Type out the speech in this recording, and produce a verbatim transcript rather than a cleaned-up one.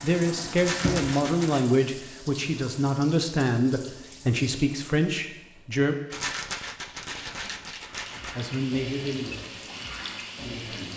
There is scarcely a modern language which she does not understand, and she speaks French, German as her native English.